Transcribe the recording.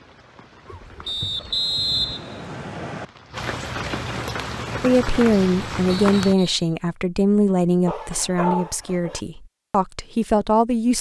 Reappearing and again vanishing after dimly lighting up the surrounding obscurity. Shocked, he felt all the